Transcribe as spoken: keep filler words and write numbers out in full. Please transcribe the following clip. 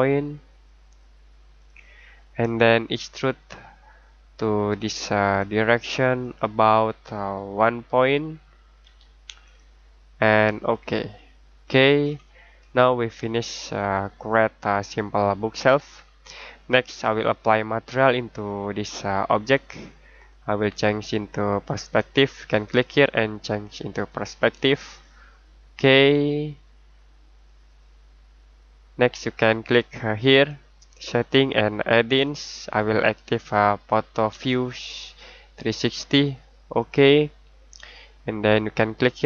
point and then extrude to this uh, direction about uh, one point, and okay okay now we finish uh, create a simple bookshelf. Next I will apply material into this uh, object. I will change into perspective. You can click here and change into perspective. Okay, next you can click uh, here, setting and add-ins. I will active uh, photo views three sixty. Okay, and then you can click here